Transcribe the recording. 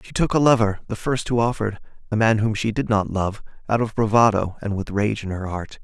She took a lover, the first who offered, a man whom she did not love, out of bravado and with rage in her heart.